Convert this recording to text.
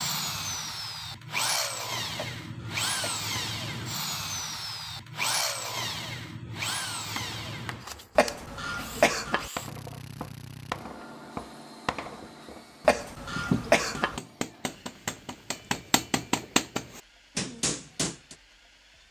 (no speech)